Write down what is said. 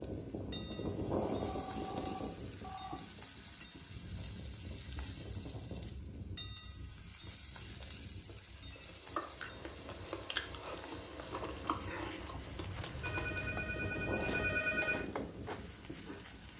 (no speech)